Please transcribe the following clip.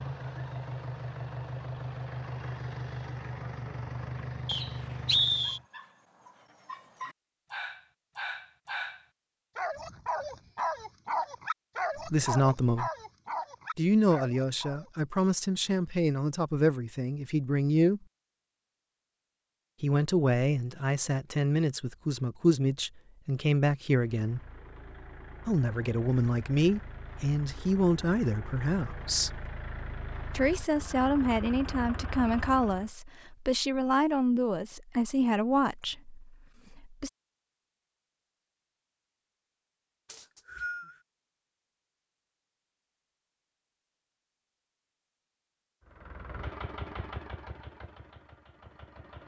This is not the moment. Do you know, Alyosha, I promised him champagne on the top of everything if he'd bring you? He went away, and I sat 10 minutes with Kuzma Kuzmich and came back here again. I'll never get a woman like me, and he won't either, perhaps. Teresa seldom had any time to come and call us, but she relied on Louis, as he had a watch.